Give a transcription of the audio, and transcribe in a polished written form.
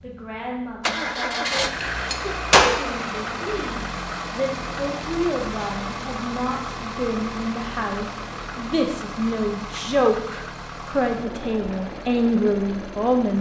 The grandmother started suspecting disease. This oatmeal run had not been in the house. "This is no joke," cried the tailor, angrily.